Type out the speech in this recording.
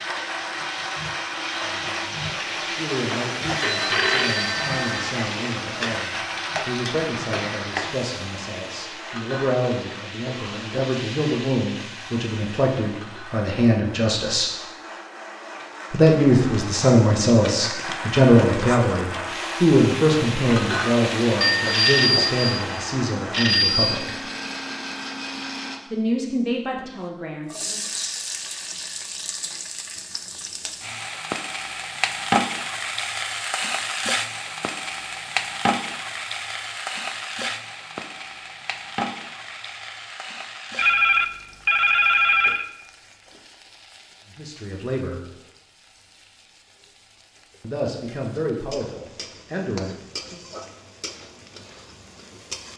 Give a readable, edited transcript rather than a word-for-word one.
He was reconciled by discussing this as the liberality of the emperor endeavored to heal the wound which had been inflicted by the hand of justice. But that youth was the son of Marcellus, the general of the cavalry, who in the first campaign of the Gallic War had deserted the standard of the Caesar in the Republic. The news conveyed by the telegram history of labor, thus become very powerful. Enderin